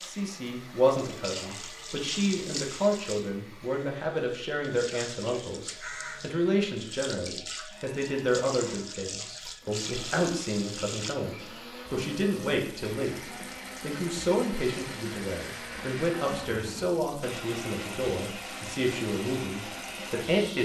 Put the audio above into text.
Cece wasn't a cousin, but she and the Carr children were in the habit of sharing their aunts and uncles, and relations generally, as they did their other good things, both without seeing Cousin Helen, for she didn't wait till late. They grew so impatient to be away, and went upstairs so often to listen at the door to see if she were moving, that Aunt